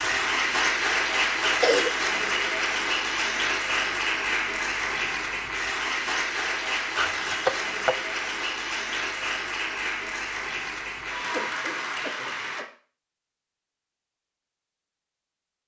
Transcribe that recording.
(no speech)